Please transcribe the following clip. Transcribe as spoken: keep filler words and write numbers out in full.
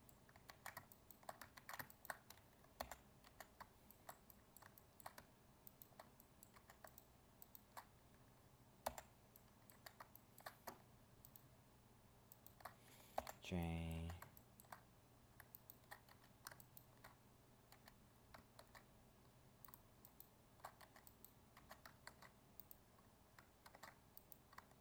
J,